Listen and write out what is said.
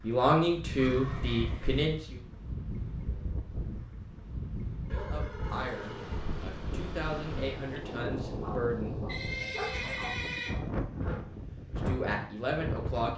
belonging to the peninsula of iron, a 2,800 tons burden, was due at 11 o'clock